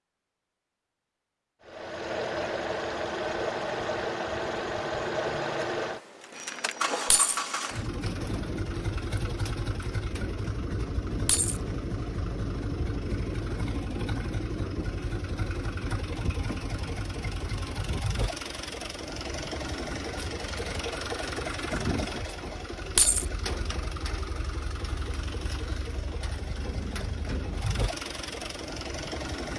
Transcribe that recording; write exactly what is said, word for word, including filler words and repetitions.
(no speech)